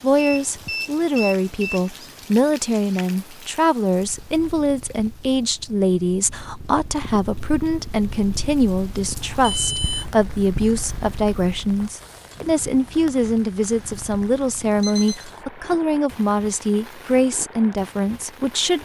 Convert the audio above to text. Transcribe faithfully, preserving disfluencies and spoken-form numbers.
lawyers, literary people, military men, travelers, invalids, and aged ladies ought to have a prudent and continual distrust of the abuse of digressions. This infuses into visits of some little ceremony a coloring of modesty, grace, and deference, which should